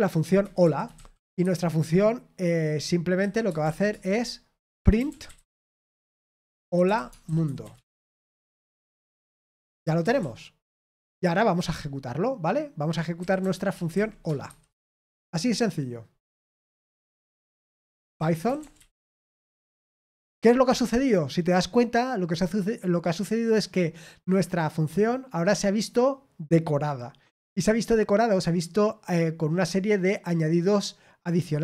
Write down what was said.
la función hola. Y nuestra función simplemente lo que va a hacer es print hola mundo. Ya lo tenemos. Y ahora vamos a ejecutarlo, ¿vale? Vamos a ejecutar nuestra función hola. Así de sencillo. Python. ¿Qué es lo que ha sucedido? Si te das cuenta, lo que ha sucedido es que nuestra función ahora se ha visto decorada. Y se ha visto decorada o se ha visto con una serie de añadidos adicionales.